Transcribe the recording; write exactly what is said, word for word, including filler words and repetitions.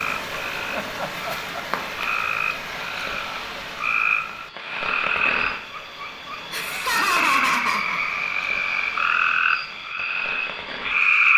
(no speech)